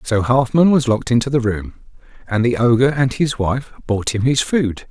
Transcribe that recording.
So Halfman was locked into the room, and the ogre and his wife brought him his food.